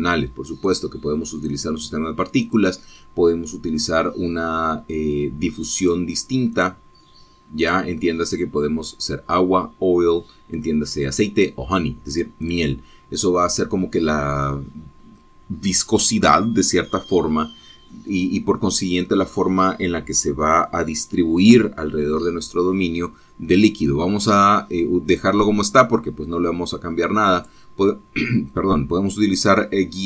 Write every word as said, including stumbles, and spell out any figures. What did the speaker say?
Por supuesto que podemos utilizar un sistema de partículas, podemos utilizar una eh, difusión distinta, ya entiéndase que podemos ser agua, oil, entiéndase aceite o honey, es decir, miel. Eso va a ser como que la viscosidad de cierta forma y, y por consiguiente la forma en la que se va a distribuir alrededor de nuestro dominio de líquido. Vamos a eh, dejarlo como está porque pues no le vamos a cambiar nada. Pod- Perdón, podemos utilizar eh,